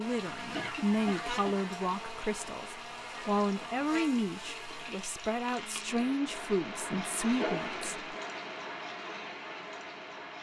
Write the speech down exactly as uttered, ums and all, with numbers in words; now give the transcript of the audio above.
glittering many-colored rock crystals, while in every niche were spread out strange fruits and sweetmeats.